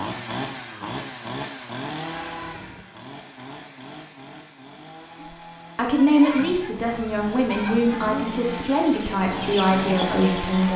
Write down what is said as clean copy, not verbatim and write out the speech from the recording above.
I could name at least a dozen young women whom I consider splendid types of the ideal Overton girl.